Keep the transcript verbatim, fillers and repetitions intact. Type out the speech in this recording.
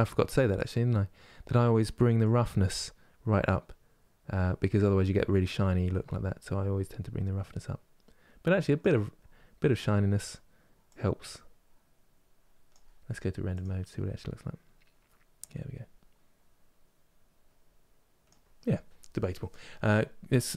I forgot to say that actually, didn't I? That I always bring the roughness right up, uh, because otherwise you get a really shiny look like that. So I always tend to bring the roughness up. But actually, a bit of bit of shininess helps. Let's go to rendered mode, see what it actually looks like. There we go. Yeah, debatable. Uh, it's